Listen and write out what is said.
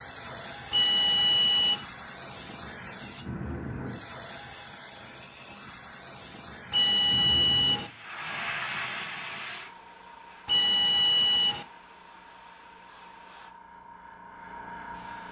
(no speech)